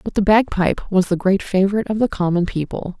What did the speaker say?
But the bagpipe was the great favorite of the common people.